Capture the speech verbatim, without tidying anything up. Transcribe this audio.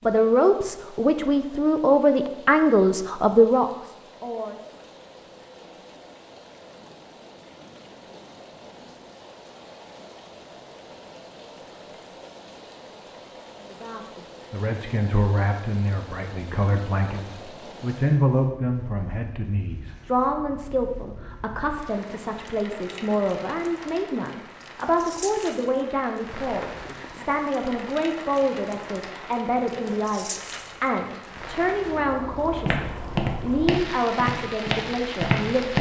but the ropes which we threw over the angles of the rocks, or the Redskins were wrapped in their brightly colored blankets, which enveloped them from head to knees. Strong and skillful, accustomed to such places, moreover, and made none. About a quarter of the way down we paused, standing upon a great boulder that was embedded in the ice, and, turning round cautiously, leaned our backs against the glacier and looked